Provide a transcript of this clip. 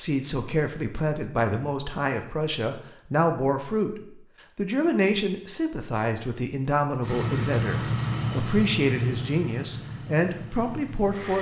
Seeds so carefully planted by the Most High of Prussia now bore fruit. The German nation sympathized with the indomitable inventor, appreciated his genius, and promptly poured forth